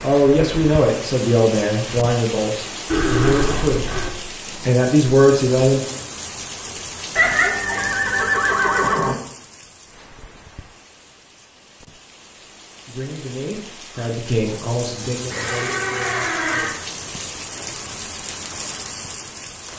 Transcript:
"Oh, yes, we know it," said the old man, drawing the bolts. "And here's the proof." And at these words, he let him. "Bring him to me?" cried the king, almost indignantly.